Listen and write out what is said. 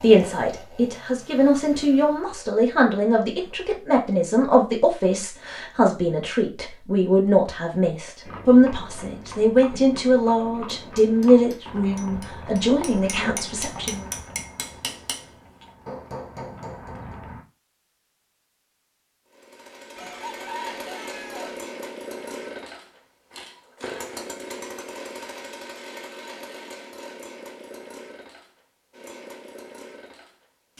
The insight it has given us into your masterly handling of the intricate mechanism of the office has been a treat we would not have missed. From the passage they went into a large, dim-lit room adjoining the Count's reception.